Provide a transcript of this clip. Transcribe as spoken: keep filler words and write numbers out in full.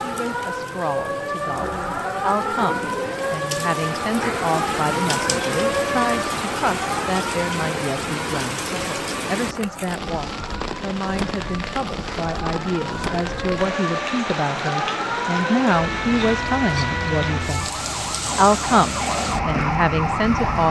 He wrote a scrawl to Darwin, "I'll come," and having sent it off by the messenger, tried to trust that there might yet be ground for hope. Ever since that walk, her mind had been troubled by ideas as to what he would think about her, and now he was telling her what he thought. "I'll come," and having sent it off